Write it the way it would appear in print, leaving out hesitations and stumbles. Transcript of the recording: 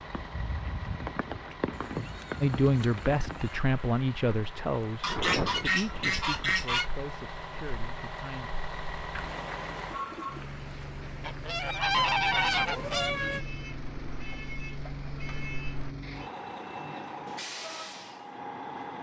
Doing their best to trample on each other's toes, but each was seeking for a place of security behind